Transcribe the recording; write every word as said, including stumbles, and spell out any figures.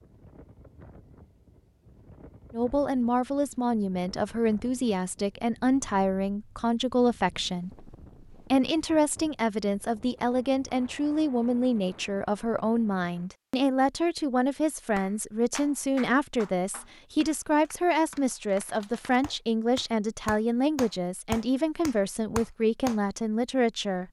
Noble and marvelous monument of her enthusiastic and untiring conjugal affection. An interesting evidence of the elegant and truly womanly nature of her own mind. In a letter to one of his friends, written soon after this, he describes her as mistress of the French, English, and Italian languages, and even conversant with Greek and Latin literature.